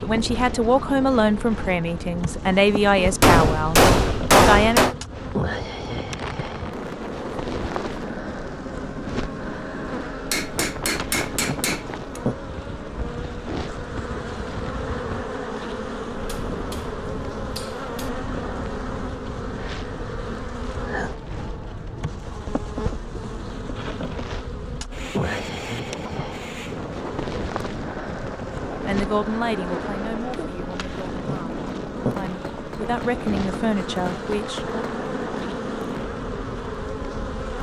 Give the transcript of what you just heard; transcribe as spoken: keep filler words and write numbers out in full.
when she had to walk home alone from prayer meetings and A V I S powwow. Diana... And the Golden Lady will play no more for you on the Golden Harp, and without reckoning the furniture, which...